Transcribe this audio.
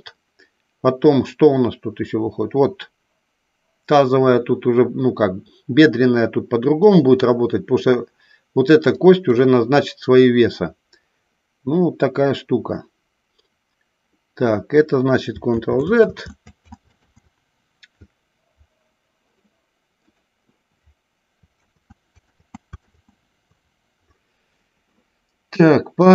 Потом, что у нас тут еще выходит? Вот тазовая тут уже, ну как, бедренная тут по-другому будет работать, потому что вот эта кость уже назначит свои веса. Ну, вот такая штука. Так, это значит Ctrl-Z. Так,